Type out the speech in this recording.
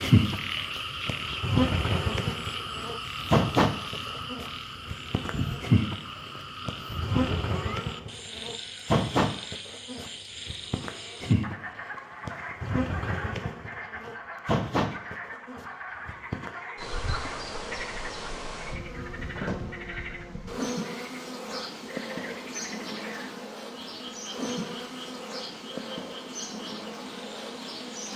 (no speech)